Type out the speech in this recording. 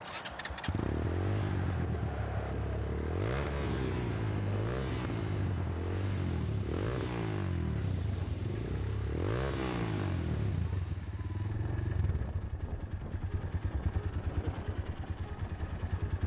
(no speech)